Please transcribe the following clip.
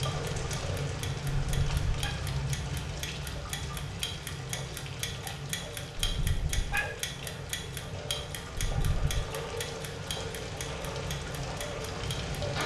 (no speech)